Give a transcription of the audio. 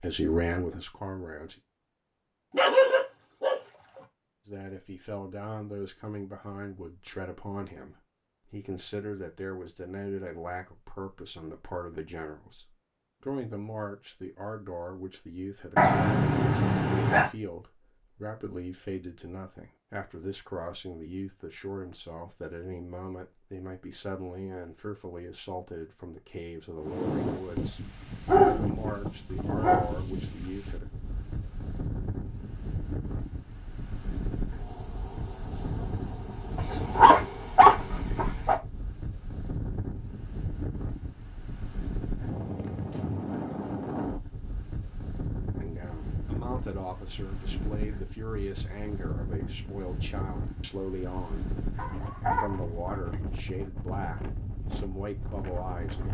as he ran with his comrades, that if he fell down, those coming behind would tread upon him. He considered that there was denoted a lack of purpose on the part of the generals. During the march, the ardor which the youth had acquired in the field rapidly faded to nothing. After this crossing, the youth assured himself that at any moment they might be suddenly and fearfully assaulted from the caves of the lowering woods. During the march, the ardor which the youth had officer displayed the furious anger of a spoiled child. Slowly on, from the water, shaded black, some white bubble eyes